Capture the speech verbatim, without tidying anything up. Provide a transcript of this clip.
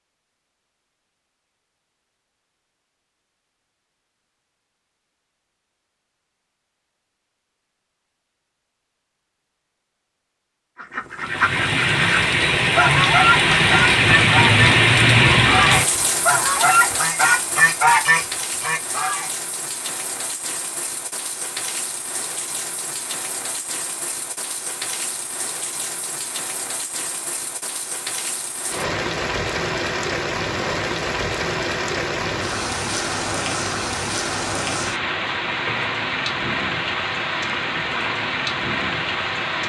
(no speech)